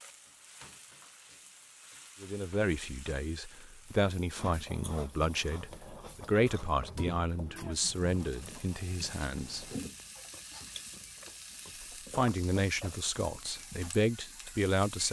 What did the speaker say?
Within a very few days, without any fighting or bloodshed, the greater part of the island was surrendered into his hands. Finding the nation of the Scots, they begged to be allowed to